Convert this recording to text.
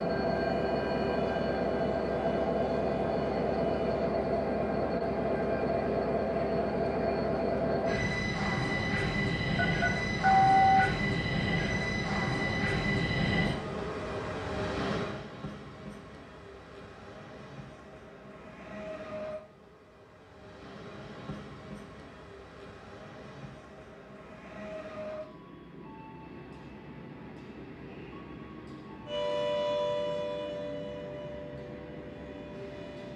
(no speech)